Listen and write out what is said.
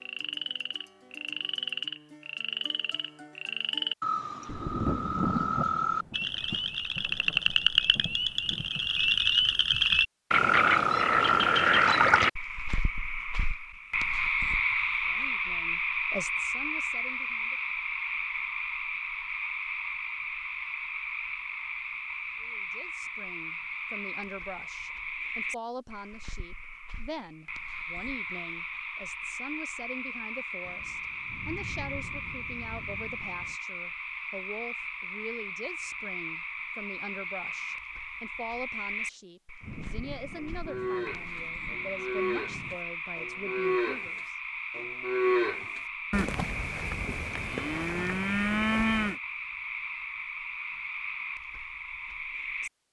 As the sun was setting behind it, really did spring from the underbrush and fall upon the sheep. Then, one evening, as the sun was setting behind the forest and the shadows were creeping out over the pasture, a wolf really did spring from the underbrush and fall upon the sheep. Zinnia is another farmland wolf that has been much spoiled by its would-be intruders.